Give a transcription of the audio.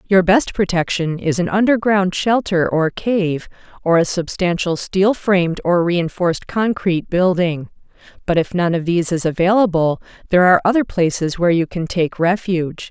Your best protection is an underground shelter or cave, or a substantial steel-framed or reinforced concrete building. But if none of these is available, there are other places where you can take refuge.